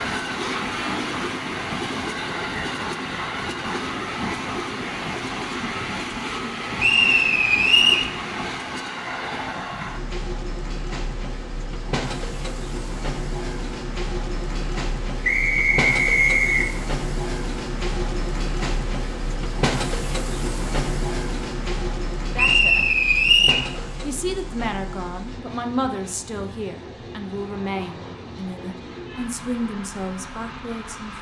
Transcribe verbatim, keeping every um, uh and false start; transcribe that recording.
The men are gone, but my mother's still here, and will remain, and swing themselves backwards and